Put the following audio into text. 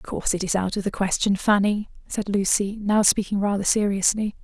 "Of course it is out of the question, Fanny," said Lucy, now speaking rather seriously.